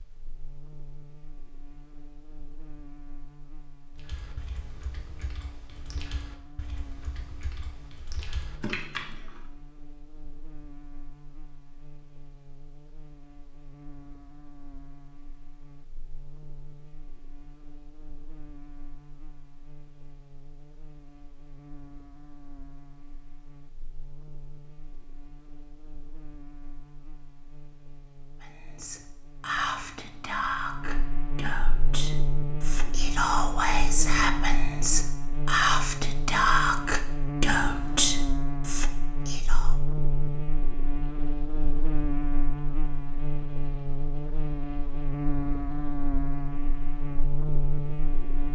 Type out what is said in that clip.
After dark, don't. It always happens after dark, don't. It all.